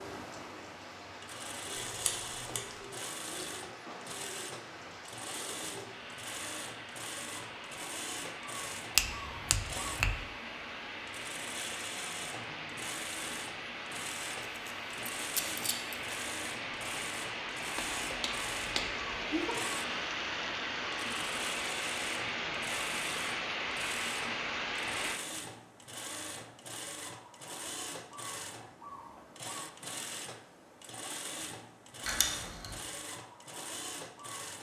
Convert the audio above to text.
(no speech)